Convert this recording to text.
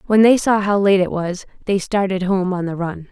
When they saw how late it was, they started home on the run.